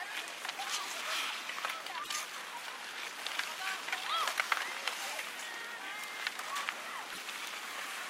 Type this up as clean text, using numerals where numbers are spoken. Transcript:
(no speech)